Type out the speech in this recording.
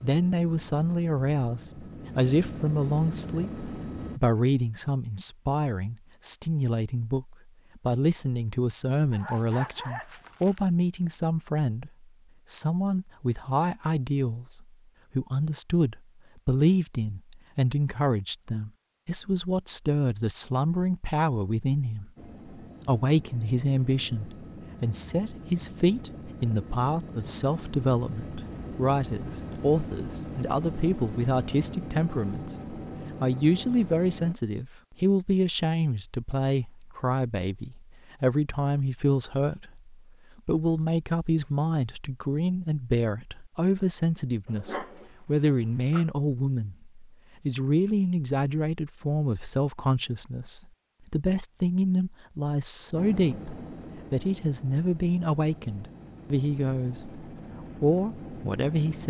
Then they were suddenly aroused, as if from a long sleep, by reading some inspiring, stimulating book, by listening to a sermon or a lecture, or by meeting some friend, someone with high ideals, who understood, believed in, and encouraged them. This was what stirred the slumbering power within him, awakened his ambition, and set his feet in the path of self-development. Writers, authors, and other people with artistic temperaments are usually very sensitive. He will be ashamed to play cry-baby every time he feels hurt, but will make up his mind to grin and bear it. Oversensitiveness, whether in man or woman, is really an exaggerated form of self-consciousness. The best thing in them lies so deep that it has never been awakened. Wherever he goes, or whatever he says,